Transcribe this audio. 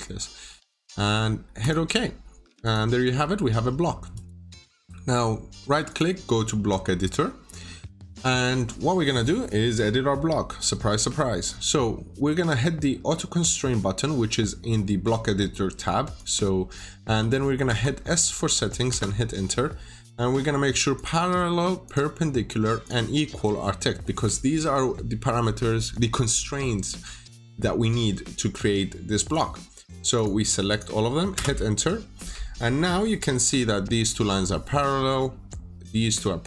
this, and hit OK. And there you have it, we have a block. Now right click, go to block editor, and what we're gonna do is edit our block. Surprise, surprise. So we're gonna hit the auto constraint button, which is in the block editor tab. And then we're gonna hit S for settings and hit enter. And we're gonna make sure parallel, perpendicular, and equal are ticked, because these are the parameters, the constraints that we need to create this block. So we select all of them, hit enter. And now you can see that these two lines are parallel, these two are